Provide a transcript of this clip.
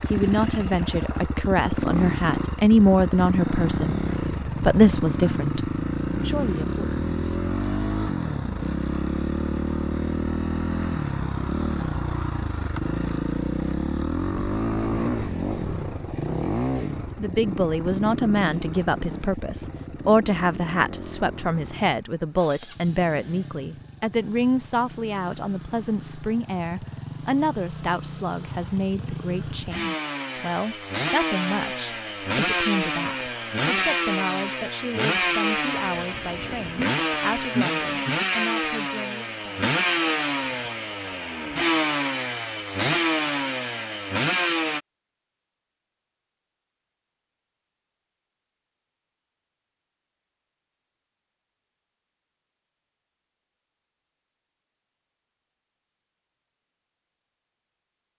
He would not have ventured a caress on her hat any more than on her person, but this was different. Surely it would. The big bully was not a man to give up his purpose, or to have the hat swept from his head with a bullet and bear it meekly. As it rings softly out on the pleasant spring air, another stout slug has made the great change. Well, nothing much, if it came to that, except the knowledge that she lived some 2 hours by train out of London, and that her journey